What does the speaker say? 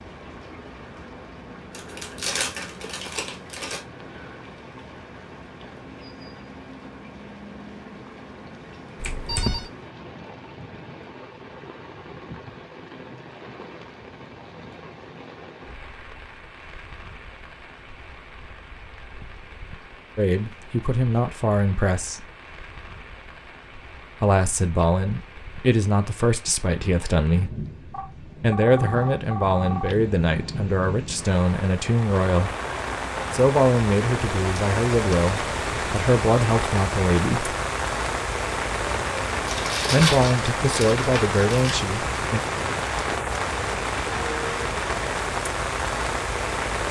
Trade. You put him not far in press. Alas, said Balin, it is not the first despite he hath done me. And there the hermit and Balin buried the knight under a rich stone and a tomb royal. So Balin made her to do by her goodwill, but her blood helped not the lady. Then Balin took the sword by the girdle and sheath,